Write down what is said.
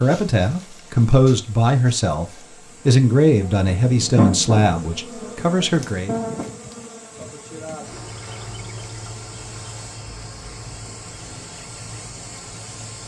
Her epitaph, composed by herself, is engraved on a heavy stone slab which covers her grave.